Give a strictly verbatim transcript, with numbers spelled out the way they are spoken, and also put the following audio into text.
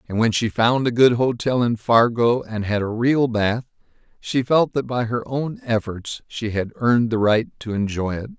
And when she found a good hotel in Fargo and had a real bath, she felt that by her own efforts she had earned the right to enjoy it.